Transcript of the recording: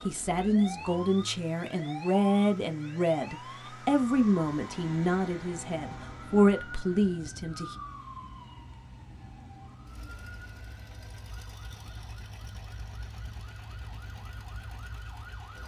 He sat in his golden chair and read. Every moment he nodded his head, for it pleased him to hear.